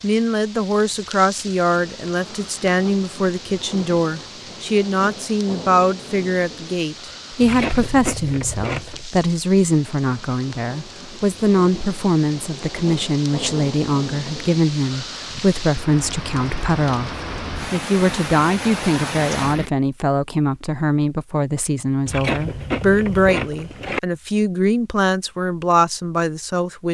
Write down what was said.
Min led the horse across the yard and left it standing before the kitchen door. She had not seen the bowed figure at the gate. He had professed to himself that his reason for not going there was the non-performance of the commission which Lady Ongar had given him with reference to Count Pateroff. If you were to die, you'd think it very odd if any fellow came up to Hermie before the season was over. Burned brightly, and a few green plants were in blossom by the south window.